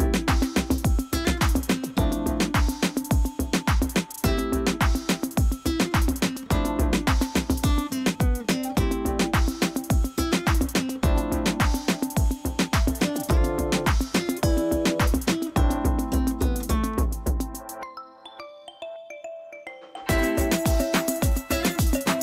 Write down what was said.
(no speech)